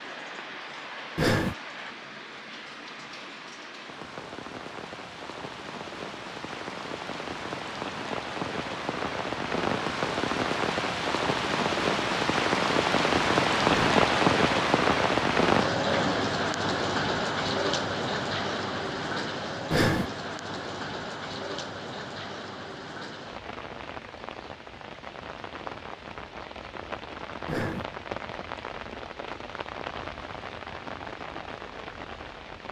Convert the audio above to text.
(no speech)